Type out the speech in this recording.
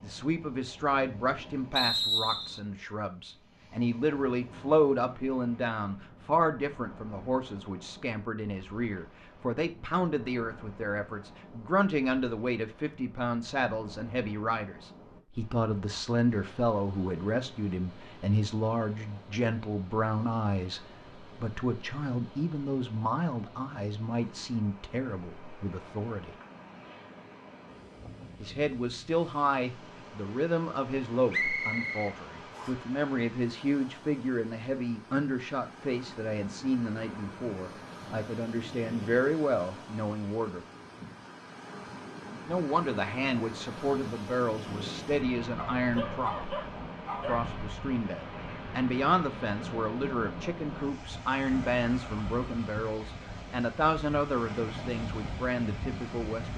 The sweep of his stride brushed him past rocks and shrubs, and he literally flowed uphill and down, far different from the horses which scampered in his rear, for they pounded the earth with their efforts, grunting under the weight of 50-pound saddles and heavy riders. He thought of the slender fellow who had rescued him, and his large, gentle brown eyes. But to a child, even those mild eyes might seem terrible with authority. His head was still high, the rhythm of his lope unfaltering. With the memory of his huge figure and the heavy, undershot face that I had seen the night before, I could understand very well knowing Wardrop. No wonder the hand which supported the barrels was steady as an iron prop across the stream bed. And beyond the fence were a litter of chicken coops, iron bands from broken barrels, and 1,000 other of those things which brand the typical Western